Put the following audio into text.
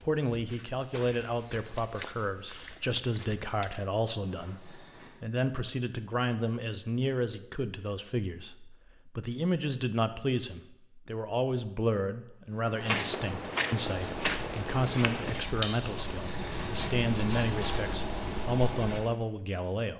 Accordingly, he calculated out their proper curves, just as Descartes had also done, and then proceeded to grind them as near as he could to those figures. But the images did not please him. They were always blurred and rather indistinct. Insight and consummate experimental skill, he stands in many respects almost on a level with Galileo.